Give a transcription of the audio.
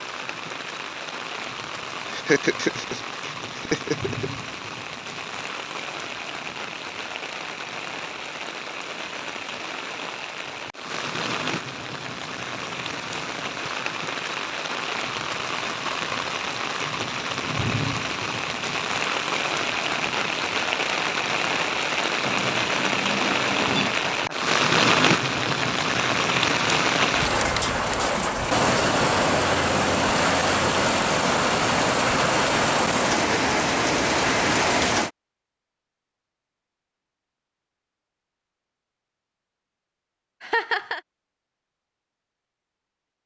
(no speech)